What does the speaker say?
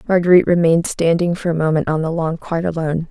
Marguerite remained standing for a moment on the lawn, quite alone.